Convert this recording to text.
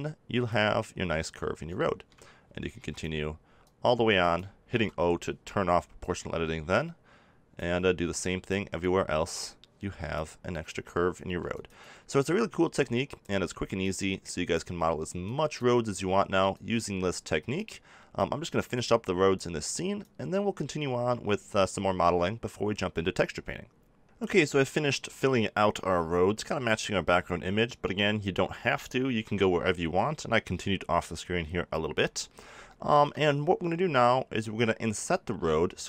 you'll have your nice curve in your road. And you can continue all the way on, hitting O to turn off proportional editing then, and do the same thing everywhere else you have an extra curve in your road. So it's a really cool technique, and it's quick and easy, so you guys can model as much roads as you want now using this technique. I'm just going to finish up the roads in this scene, and then we'll continue on with some more modeling before we jump into texture painting. Okay, so I finished filling out our roads, kind of matching our background image, but again, you don't have to. You can go wherever you want, and I continued off the screen here a little bit. And what we're going to do now is we're going to inset the road. So